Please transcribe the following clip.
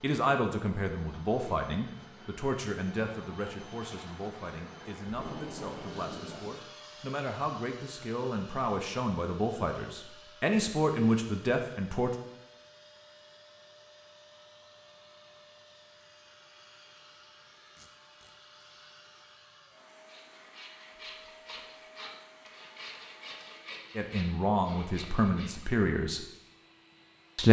It is idle to compare them with bullfighting. The torture and death of the wretched horses in bullfighting is enough of itself to blast the sport, no matter how great the skill and prowess shown by the bullfighters. Any sport in which the death and torture get in wrong with his permanent superiors.